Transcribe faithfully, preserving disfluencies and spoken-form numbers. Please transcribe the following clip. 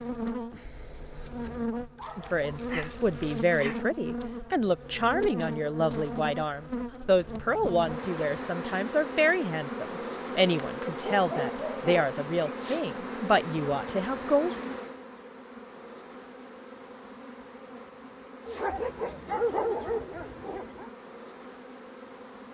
for instance, would be very pretty and look charming on your lovely white arms. Those pearl ones you wear sometimes are very handsome. Anyone could tell that they are the real thing, but you ought to have gold.